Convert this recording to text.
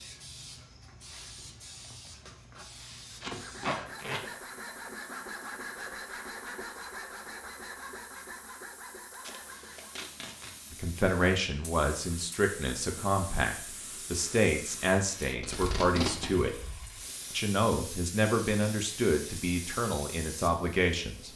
Confederation was in strictness a compact. The states, as states, were parties to it. Such an oath has never been understood to be eternal in its obligations.